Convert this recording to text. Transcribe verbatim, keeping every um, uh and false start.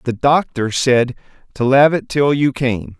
The doctor said to leave it till you came.